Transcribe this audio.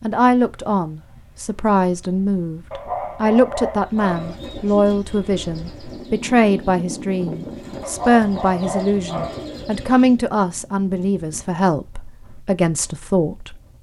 And I looked on, surprised and moved. I looked at that man, loyal to a vision, betrayed by his dream, spurned by his illusion, and coming to us unbelievers for help, against a thought.